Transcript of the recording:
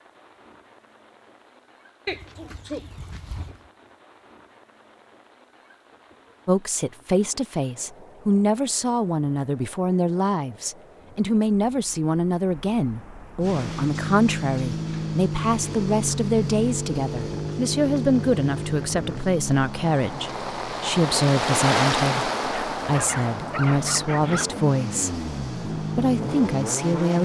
Folks sit face to face who never saw one another before in their lives, and who may never see one another again, or, on the contrary, may pass the rest of their days together. Monsieur has been good enough to accept a place in our carriage, she observed as I entered. I said in my suavest voice, but I think I see a way out.